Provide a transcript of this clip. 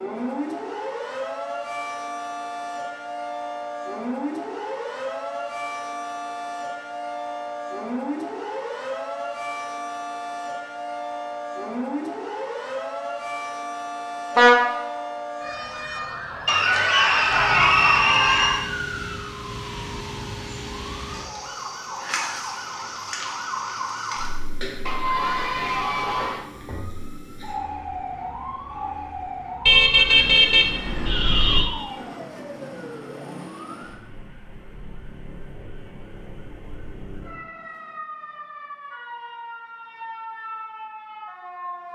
(no speech)